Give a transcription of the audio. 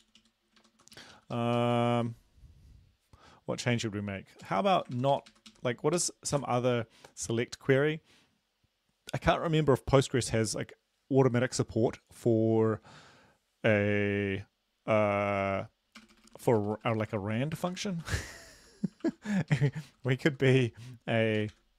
What change should we make? How about not, like, what is some other select query? I can't remember if Postgres has like automatic support for a like a rand function. We could be a